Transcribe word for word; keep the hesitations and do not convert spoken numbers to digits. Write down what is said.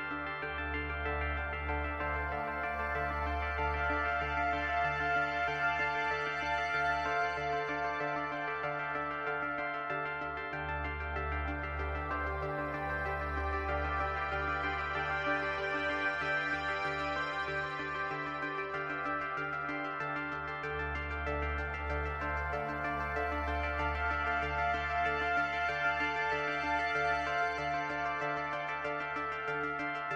(no speech)